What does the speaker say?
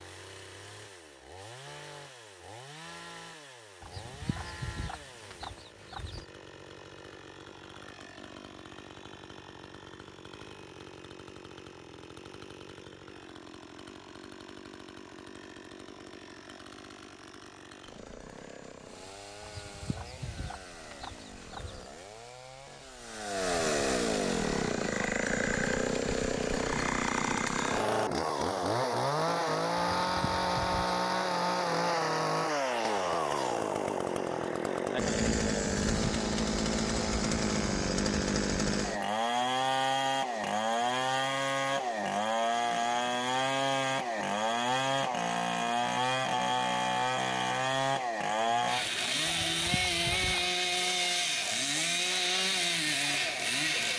(no speech)